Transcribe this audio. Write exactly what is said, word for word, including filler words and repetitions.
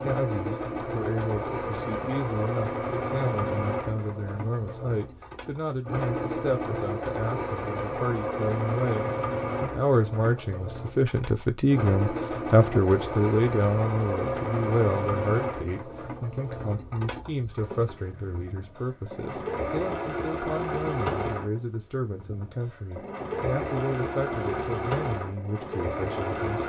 Passengers were able to proceed easily up the canals on account of their enormous height, could not advance a step without the axles of the party clearing the way. An hour's marching was sufficient to fatigue them, after which they lay down on the road to bewail their hard fate and concoct new schemes to frustrate their leader's purposes. They insisted upon joining to raise a disturbance in the country, and after they had effected it to abandon me, in which case I should have been